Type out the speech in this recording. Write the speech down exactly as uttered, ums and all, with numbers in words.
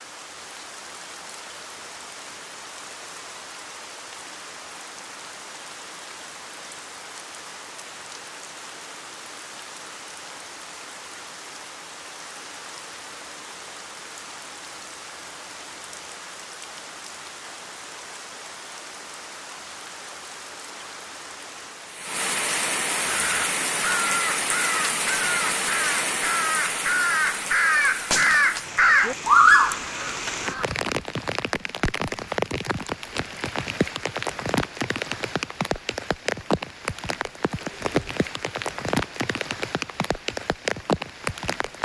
(no speech)